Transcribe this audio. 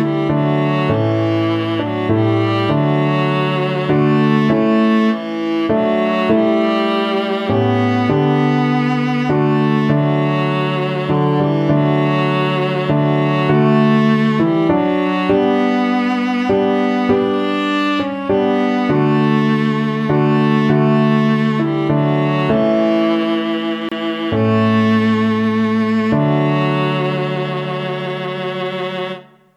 (no speech)